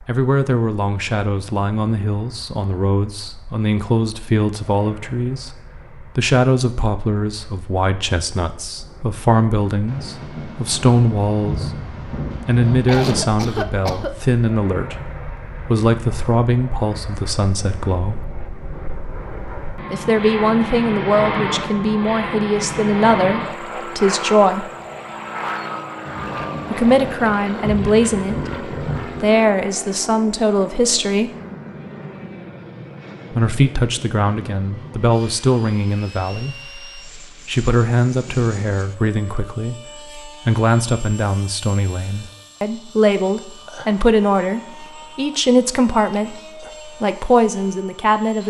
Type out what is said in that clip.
Everywhere there were long shadows lying on the hills, on the roads, on the enclosed fields of olive trees, the shadows of poplars, of wide chestnuts, of farm buildings, of stone walls, and in midair the sound of a bell, thin and alert, was like the throbbing pulse of the sunset glow. If there be one thing in the world which can be more hideous than another, 'tis joy. You commit a crime and emblazon it. There is the sum total of history. When her feet touched the ground again, the bell was still ringing in the valley. She put her hands up to her hair, breathing quickly, and glanced up and down the stony lane. Labeled and put in order, each in its compartment, like poisons in the cabinet of a